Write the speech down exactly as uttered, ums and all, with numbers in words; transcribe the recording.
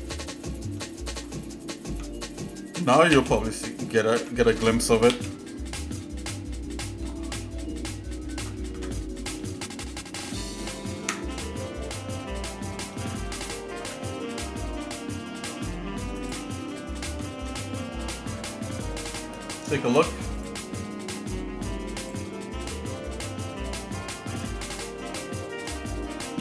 Now you'll probably see, get a get a glimpse of it. Take a look.